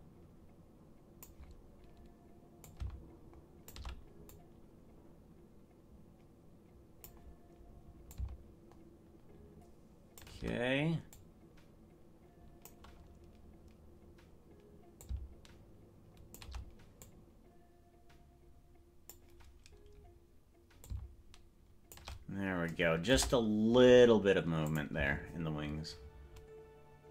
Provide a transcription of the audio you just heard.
Okay. There we go. Just a little bit of movement there in the wings.